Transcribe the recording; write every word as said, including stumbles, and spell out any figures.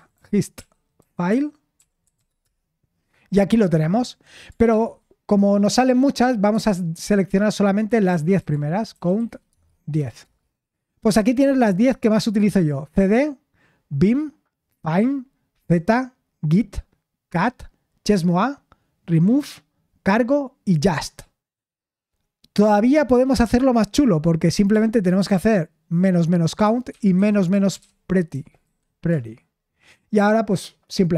Hist file. Y aquí lo tenemos. Pero como nos salen muchas, vamos a seleccionar solamente las diez primeras. Count diez. Pues aquí tienes las diez que más utilizo yo. cd, vim, find, z, git, cat, chessmoa, remove, cargo y just. Todavía podemos hacerlo más chulo porque simplemente tenemos que hacer menos menos count y menos menos pretty. pretty. Y ahora pues simplemente